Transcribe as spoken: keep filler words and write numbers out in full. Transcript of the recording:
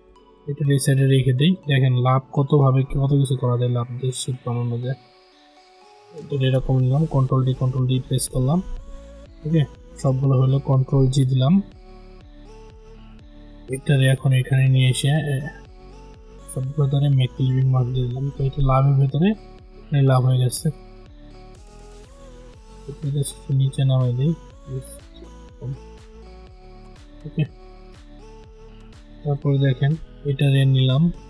এটা এই সাইডে রেখে দেই। দেখেন লাভ কত ভাবে কত কিছু করা যায়, লাভ দিয়ে শীট বানানো যায়। এটা এরকম নিলাম, control D control D press করলাম। ওকে, সবগুলো হলো কন্ট্রোল জি দিলাম। এটারে এখন এখানে নিয়ে এসে সবগুলো ধরে মেক লিভিং মার্ক দিয়ে দিলাম। তো এটা লাভের ভেতরে লাভ হয়ে গেছে। নিচে নামাই দিই। ওকে, তারপরে দেখেন এটা রে নিলাম,